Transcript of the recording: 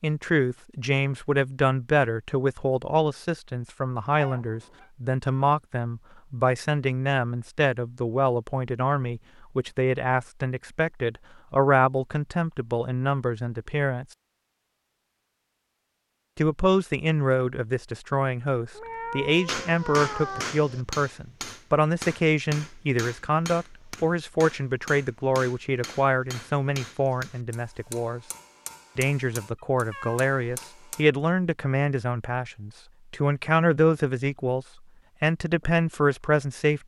In truth, James would have done better to withhold all assistance from the Highlanders than to mock them by sending them, instead of the well-appointed army which they had asked and expected, a rabble contemptible in numbers and appearance. To oppose the inroad of this destroying host, the aged emperor took the field in person, but on this occasion either his conduct or his fortune betrayed the glory which he had acquired in so many foreign and domestic wars. Dangers of the court of Galerius, he had learned to command his own passions, to encounter those of his equals, and to depend for his present safety